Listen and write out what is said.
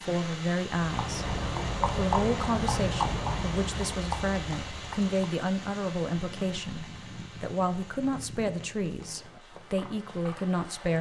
before her very eyes. The whole conversation, of which this was a fragment, conveyed the unutterable implication that while he could not spare the trees, they equally could not spare